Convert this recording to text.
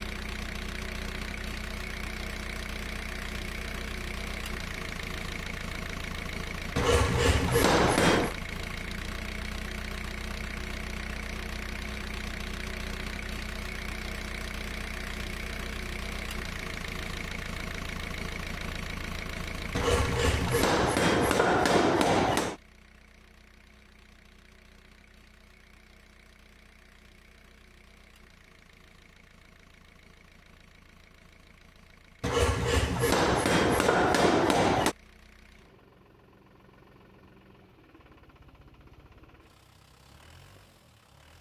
(no speech)